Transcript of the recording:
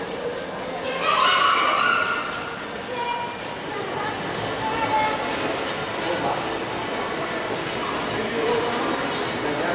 (no speech)